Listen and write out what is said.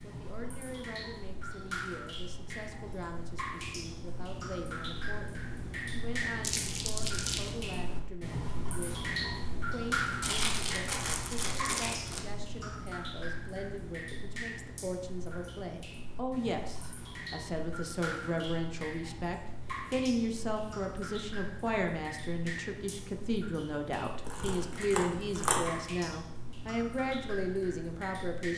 What the ordinary writer makes in a year, the successful dramatist received without labor in a fortnight. He went on to explore his total lack of dramatic intuition. Quaint, that suggestion of pathos blended with it, which makes the fortunes of a play. Oh, yes, I said with a sort of reverential respect. Fitting yourself for a position of choir master in the Turkish cathedral, no doubt. He is clear and easy for us now. I am gradually losing a proper appreciation